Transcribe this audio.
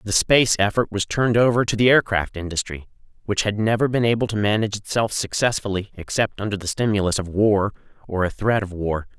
The space effort was turned over to the aircraft industry, which had never been able to manage itself successfully except under the stimulus of war or a threat of war.